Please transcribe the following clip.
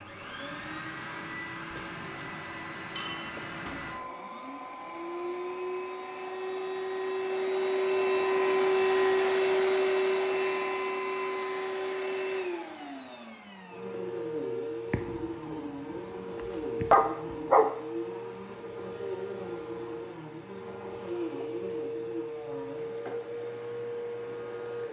(no speech)